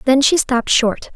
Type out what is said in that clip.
Then she stopped short.